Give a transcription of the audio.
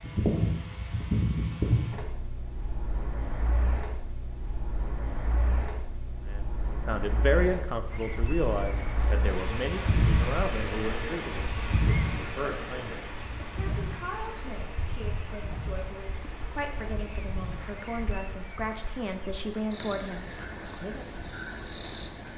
And found it very uncomfortable to realize that there were many people around them who were visiting with her kindness. Cousin Carlton, she exclaimed joyfully, quite forgetting for the moment her torn dress and scratched hands as she ran toward him.